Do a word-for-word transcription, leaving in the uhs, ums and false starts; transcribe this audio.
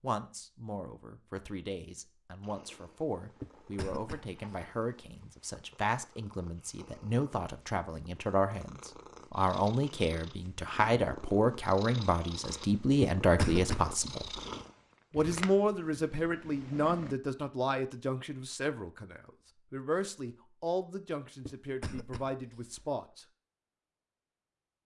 Once, moreover, for three days, and once for four, we were overtaken by hurricanes of such vast inclemency that no thought of traveling entered our heads, our only care being to hide our poor cowering bodies as deeply and darkly as possible. What is more, there is apparently none that does not lie at the junction of several canals. Reversely, all the junctions appear to be provided with spots.